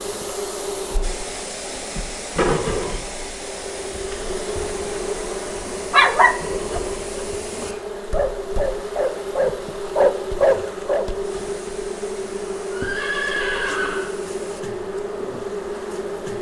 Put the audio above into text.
(no speech)